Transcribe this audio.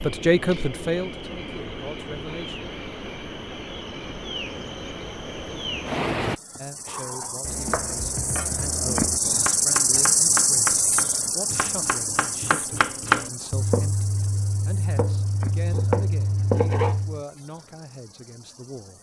But Jacob had failed to take in God's revelation. There showed what he was, and scrambling and scraping, what shuffling had shifted and self-emptied, and hence, again and again, we were knock our heads against the wall.